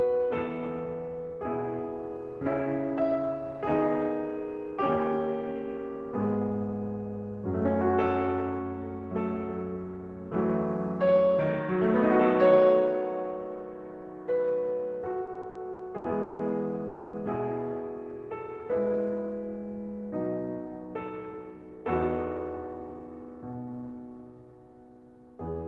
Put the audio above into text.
(no speech)